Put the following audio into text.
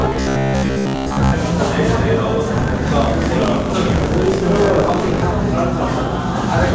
(no speech)